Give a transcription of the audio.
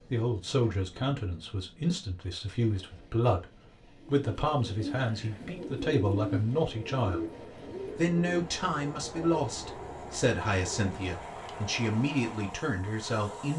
The old soldier's countenance was instantly suffused with blood. With the palms of his hands he beat the table like a naughty child. "Then no time must be lost," said Hyacinthia, and she immediately turned herself in